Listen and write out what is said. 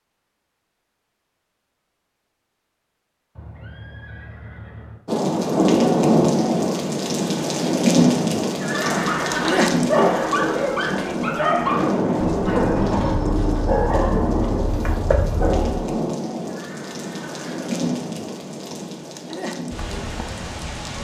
(no speech)